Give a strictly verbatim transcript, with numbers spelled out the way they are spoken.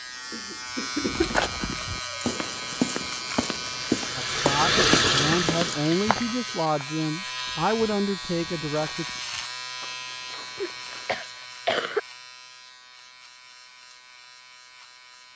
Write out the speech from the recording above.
A spot that was handheld only to dislodge them, I would undertake a direct